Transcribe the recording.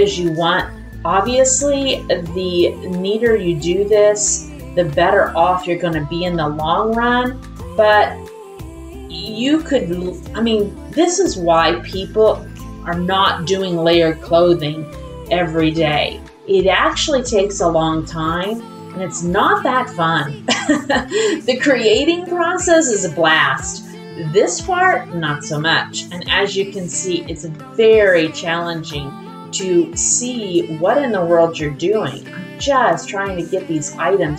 as you want. Obviously, the neater you do this, the better off you're going to be in the long run. But you could, I mean, this is why people are not doing layered clothing every day. It actually takes a long time, and it's not that fun. The creating process is a blast. This part, not so much. And as you can see, it's very challenging to see what in the world you're doing. I'm just trying to get these items